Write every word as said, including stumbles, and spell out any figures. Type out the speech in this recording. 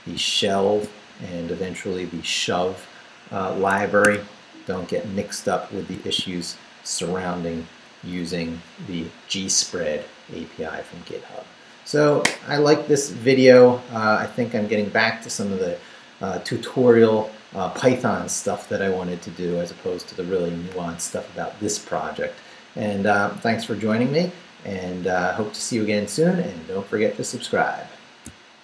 the shelve and eventually the shove uh, library don't get mixed up with the issues surrounding using the Gspread A P I from GitHub. So I like this video. Uh, I think I'm getting back to some of the uh, tutorial uh, Python stuff that I wanted to do as opposed to the really nuanced stuff about this project. And uh, thanks for joining me, and uh, hope to see you again soon, and don't forget to subscribe.